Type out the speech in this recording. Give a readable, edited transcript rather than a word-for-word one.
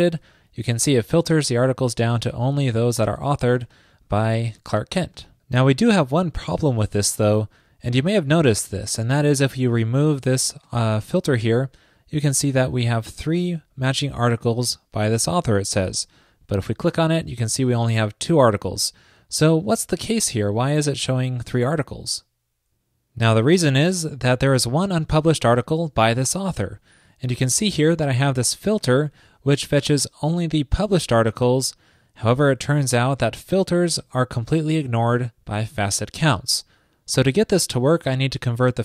you can see it filters the articles down to only those that are authored by Clark Kent. Now we do have one problem with this though, and you may have noticed this, and that is if you remove this filter here, you can see that we have 3 matching articles by this author, it says. But if we click on it, you can see we only have 2 articles. So what's the case here? Why is it showing 3 articles? Now the reason is that there is one unpublished article by this author. And you can see here that I have this filter which fetches only the published articles. However, it turns out that filters are completely ignored by facet counts. So to get this to work, I need to convert the